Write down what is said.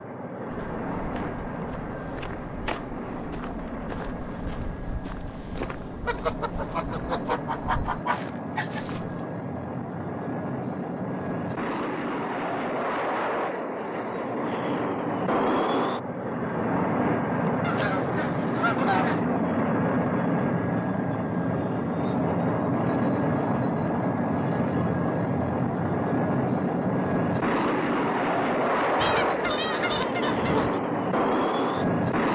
(no speech)